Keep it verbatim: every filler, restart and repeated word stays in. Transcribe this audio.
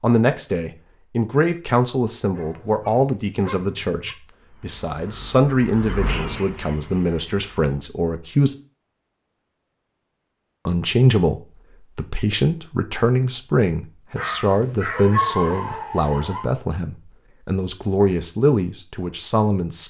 On the next day, in grave council assembled were all the deacons of the church, besides sundry individuals who had come as the minister's friends or accused. Unchangeable, the patient, returning spring had starred the thin soil with flowers of Bethlehem, and those glorious lilies to which Solomon's